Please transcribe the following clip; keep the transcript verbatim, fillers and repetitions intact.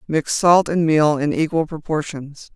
Mix salt and meal in equal proportions.